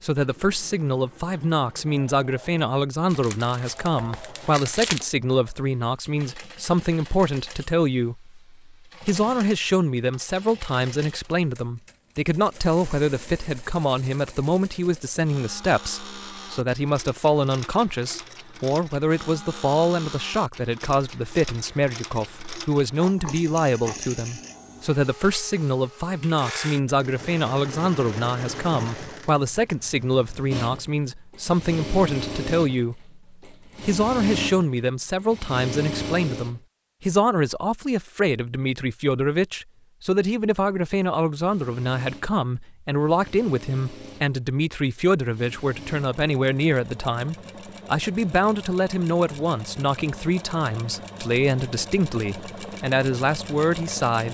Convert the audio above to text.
so that the first signal of 5 knocks means Agrafena Alexandrovna has come, while the second signal of 3 knocks means something important to tell you. His Honour has shown me them several times and explained them. They could not tell whether the fit had come on him at the moment he was descending the steps, so that he must have fallen unconscious, or whether it was the fall and the shock that had caused the fit in Smerdyakov, who was known to be liable to them. So that the first signal of 5 knocks means Agrafena Alexandrovna has come, while the second signal of 3 knocks means something important to tell you. His Honour has shown me them several times and explained them. His Honour is awfully afraid of Dmitri Fyodorovitch, so that even if Agrafena Alexandrovna had come and were locked in with him, and Dmitri Fyodorovitch were to turn up anywhere near at the time, I should be bound to let him know at once, knocking 3 times, clearly and distinctly, and at his last word he sighed.